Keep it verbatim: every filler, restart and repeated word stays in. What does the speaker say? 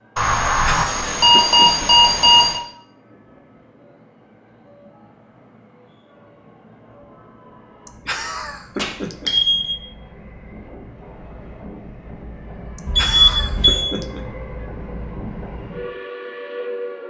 (no speech)